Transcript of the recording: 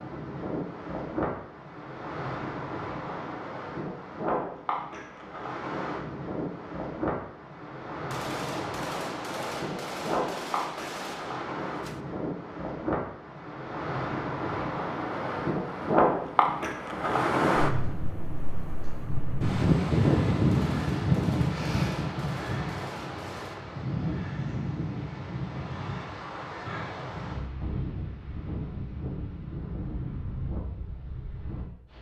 (no speech)